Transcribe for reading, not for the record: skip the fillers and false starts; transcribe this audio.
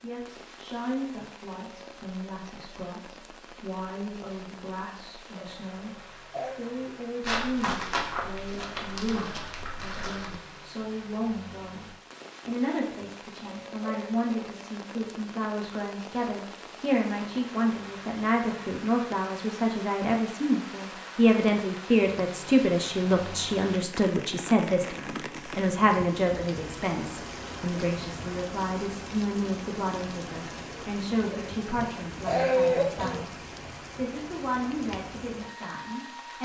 Yet shines that flight from lattice grass, wide over grass or snow, through all the rooms, where Luna has been so long ago. In another place, perchance, I might have wondered to see fruits and flowers growing together. Here my chief wonder was that neither fruit nor flowers were such as I had ever seen before. He evidently feared that, stupid as she looked, she understood what she said this time, and was having a joke at his expense, and graciously replied, disappearing with the blotting paper, and showed her 2 parchments lying side by side. "This is the one you read to Biddy's son,